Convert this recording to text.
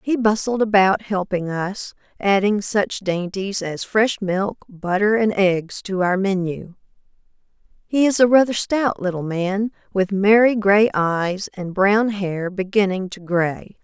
He bustled about helping us, adding such dainties as fresh milk, butter, and eggs to our menu. He is a rather stout little man, with merry gray eyes and brown hair beginning to gray.